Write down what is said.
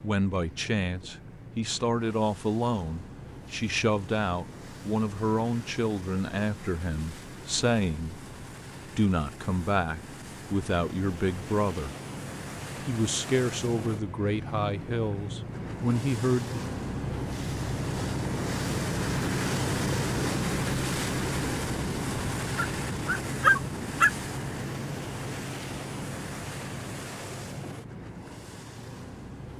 When by chance he started off alone, she shoved out one of her own children after him, saying, "Do not come back without your big brother." He was scarce over the great high hills when he heard